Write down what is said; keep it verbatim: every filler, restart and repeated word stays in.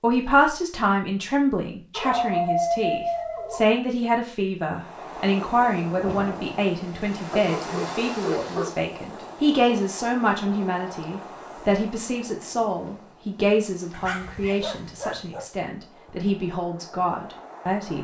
or he passed his time in trembling, chattering his teeth, saying that he had a fever, and inquiring whether one of the eight and twenty beds in the fever ward was vacant. He gazes so much on humanity that he perceives its soul. He gazes upon creation to such an extent that he beholds God.